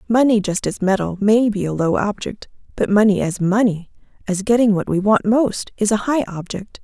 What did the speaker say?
Money just as metal may be a low object, but money, as getting what we want most, is a high object.